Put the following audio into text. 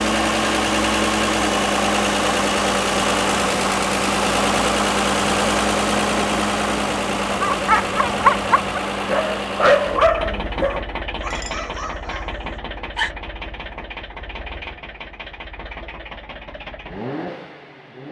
(no speech)